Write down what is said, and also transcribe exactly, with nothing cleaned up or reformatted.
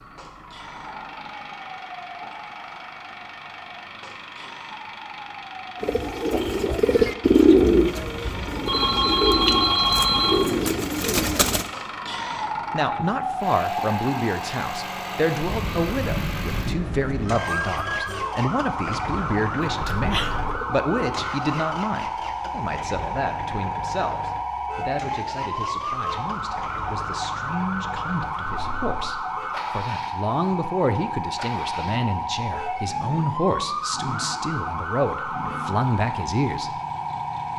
Now, not far from Bluebeard's house, there dwelt a widow with two very lovely daughters, and one of these Bluebeard wished to marry, but which he did not mind. They might settle that between themselves. But that which excited his surprise most was the strange conduct of his horse. For that, long before he could distinguish the man in the chair, his own horse stood still in the road and flung back his ears.